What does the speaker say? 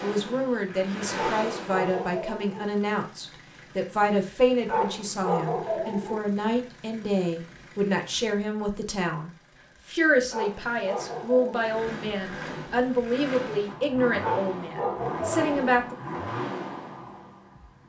It was rumored that he surprised Vida by coming unannounced, that Vida fainted when she saw him, and for a night and day would not share him with the town. Furiously pious, ruled by old men, unbelievably ignorant old men, sitting about the